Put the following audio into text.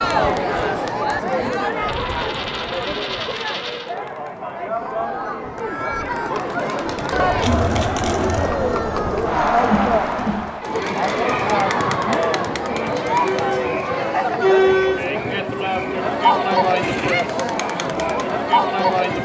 Get